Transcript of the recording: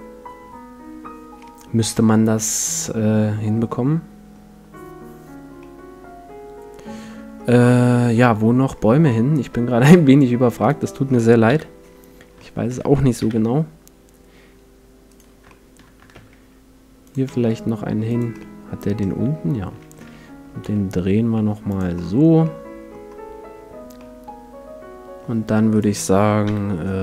müsste man das hinbekommen. Ja, wo noch Bäume hin? Ich bin gerade ein wenig überfragt. Das tut mir sehr leid. Ich weiß es auch nicht so genau. Hier vielleicht noch einen hin. Hat der den unten? Ja. Und den drehen wir nochmal so. Und dann würde ich sagen,